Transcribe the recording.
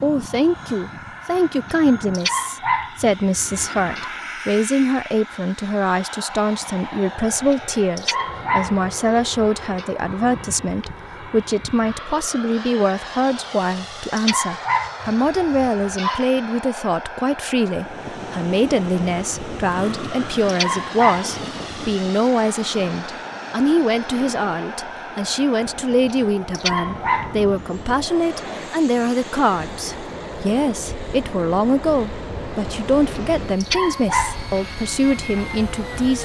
"Oh, thank you kindly, miss," said Mrs. Hart, raising her apron to her eyes to staunch some irrepressible tears, as Marcella showed her the advertisement, which it might possibly be worth Herd's while to answer. Her modern realism played with the thought quite freely, her maidenliness, proud and pure as it was, being nowise ashamed. And he went to his aunt, and she went to Lady Winterbourne. They were compassionate, and there are the cards. Yes, it were long ago, but you don't forget them things, miss. All pursued him into these